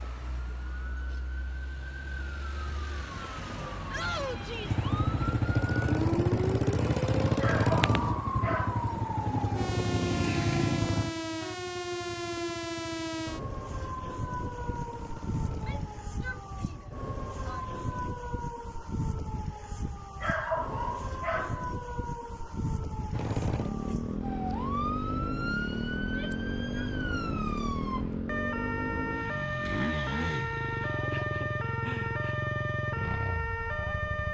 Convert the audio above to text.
(no speech)